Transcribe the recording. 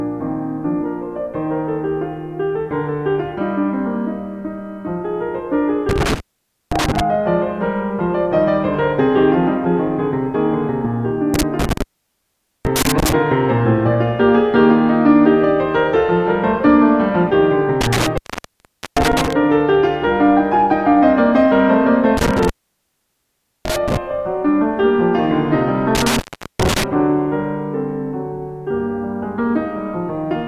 (no speech)